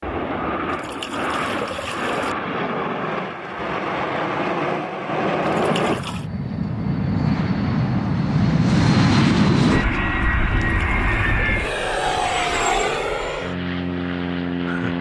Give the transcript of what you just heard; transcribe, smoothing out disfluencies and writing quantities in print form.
(no speech)